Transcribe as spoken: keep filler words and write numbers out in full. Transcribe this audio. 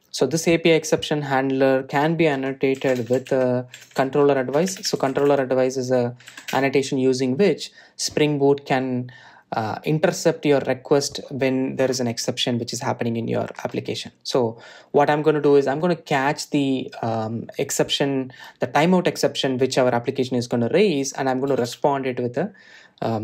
So this A P I exception handler can be annotated with a controller advice. So controller advice is a annotation using which Spring Boot can uh, intercept your request when there is an exception which is happening in your application. So what I'm going to do is I'm going to catch the um, exception, the timeout exception which our application is going to raise, and I'm going to respond it with a